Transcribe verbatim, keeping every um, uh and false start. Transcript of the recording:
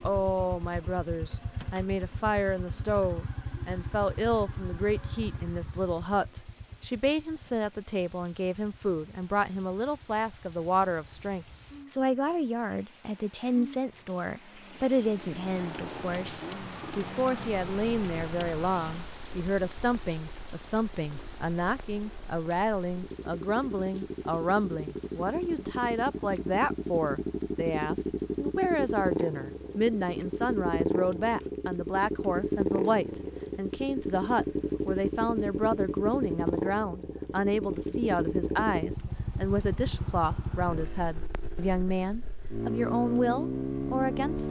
"Oh, my brothers, I made a fire in the stove, and fell ill from the great heat in this little hut." She bade him sit at the table and gave him food, and brought him a little flask of the water of strength. "So I got a yard at the ten cent store, but it isn't hemmed, of course." Before he had lain there very long, he heard a stumping, a thumping, a knocking, a rattling, a grumbling, a rumbling. "What are you tied up like that for?" they asked, "and where is our dinner?" Midnight and Sunrise rode back on the black horse and the white, and came to the hut, where they found their brother groaning on the ground, unable to see out of his eyes, and with a dishcloth round his head. "Young man, of your own will or against